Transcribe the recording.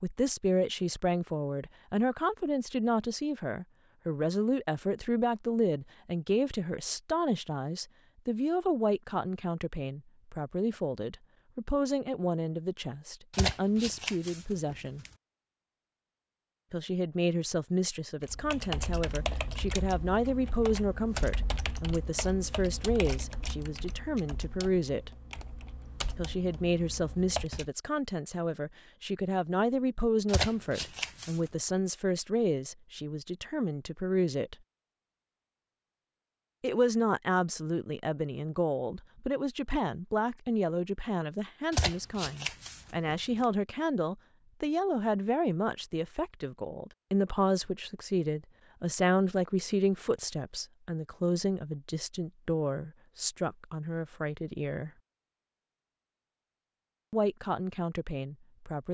With this spirit she sprang forward, and her confidence did not deceive her. Her resolute effort threw back the lid, and gave to her astonished eyes the view of a white cotton counterpane, properly folded, reposing at one end of the chest, in undisputed possession. Till she had made herself mistress of its contents, however, she could have neither repose nor comfort, and with the sun's first rays she was determined to peruse it. Till she had made herself mistress of its contents, however, she could have neither repose nor comfort, and with the sun's first rays she was determined to peruse it. It was not absolutely ebony and gold, but it was Japan, black and yellow Japan of the handsomest kind, and as she held her candle, the yellow had very much the effect of gold. In the pause which succeeded, a sound like receding footsteps and the closing of a distant door struck on her affrighted ear. White cotton counterpane, properly